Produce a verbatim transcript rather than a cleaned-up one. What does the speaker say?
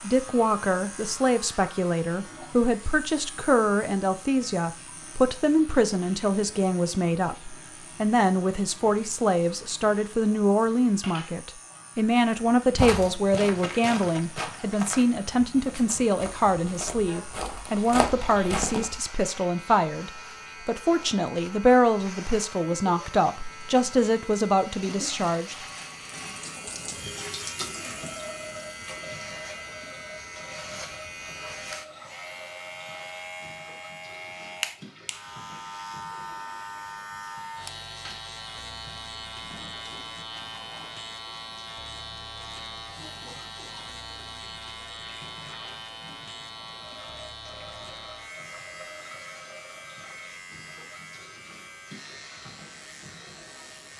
Dick Walker, the slave speculator, who had purchased Kerr and Althea, put them in prison until his gang was made up, and then, with his forty slaves, started for the New Orleans market. A man at one of the tables where they were gambling had been seen attempting to conceal a card in his sleeve, and one of the party seized his pistol and fired. But fortunately, the barrel of the pistol was knocked up, just as it was about to be discharged.